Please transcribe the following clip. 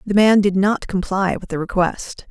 The man did not comply with the request.